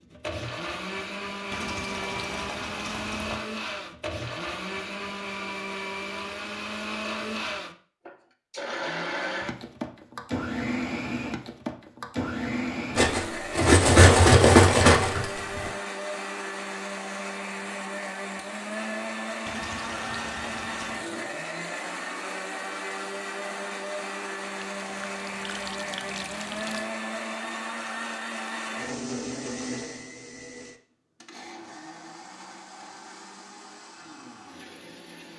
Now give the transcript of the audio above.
(no speech)